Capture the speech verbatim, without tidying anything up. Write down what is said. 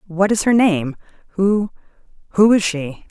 What is her name? Who, who is she?